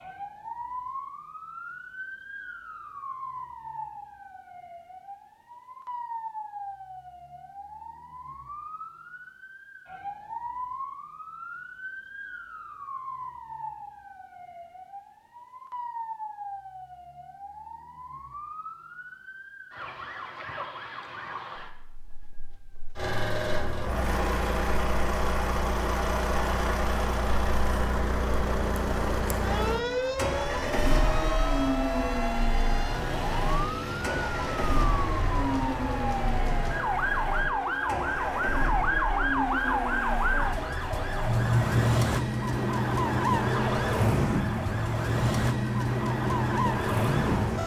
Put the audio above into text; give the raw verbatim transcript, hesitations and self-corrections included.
(no speech)